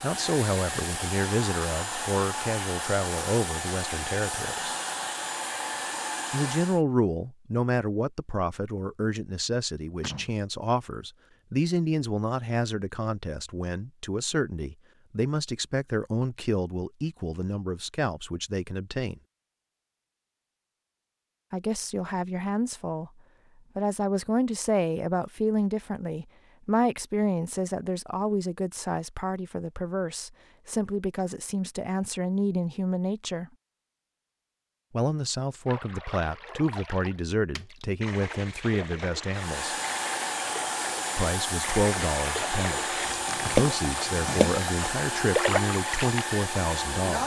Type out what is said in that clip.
Not so, however, with the mere visitor of, or casual traveler over, the Western Territories. As a general rule, no matter what the profit or urgent necessity which chance offers, these Indians will not hazard a contest when, to a certainty, they must expect their own killed will equal the number of scalps which they can obtain. I guess you'll have your hands full. But as I was going to say about feeling differently, my experience is that there's always a good-sized party for the perverse, simply because it seems to answer a need in human nature. While on the South Fork of the Platte, 2 of the party deserted, taking with them 3 of their best animals. The price was $12 a pound. The proceeds, therefore, of the entire trip were nearly $24,000.